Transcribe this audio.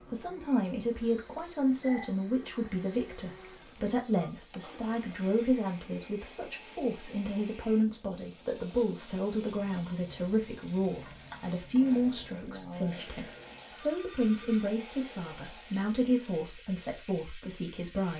For some time it appeared quite uncertain which would be the victor, but at length the stag drove his antlers with such force into his opponent's body that the bull fell to the ground with a terrific roar, and a few more strokes finished him. So the Prince embraced his father, mounted his horse, and set forth to seek his bride.